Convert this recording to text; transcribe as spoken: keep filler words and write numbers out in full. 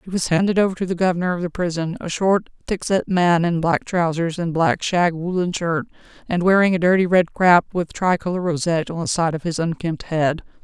He was handed over to the governor of the prison, a short, thick-set man in black trousers and black shag woolen shirt, and wearing a dirty red cap with tricolor rosette on the side of his unkempt head.